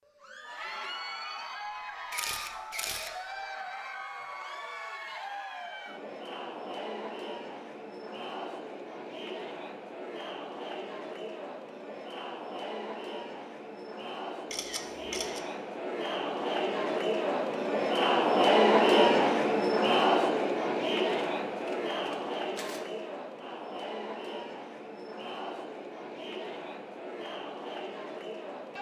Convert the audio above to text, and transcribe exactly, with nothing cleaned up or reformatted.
(no speech)